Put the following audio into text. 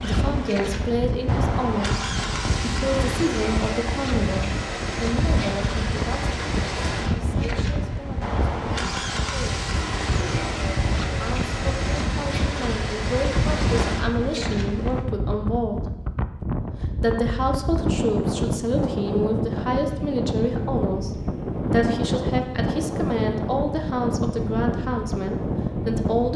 The home games played in his honor before the season of the carnival. The medal of the Association's great quantities of ammunition were put on board. That the household troops should salute him with the highest military honors, that he should have at his command all the hounds of the Grand Huntsman, and all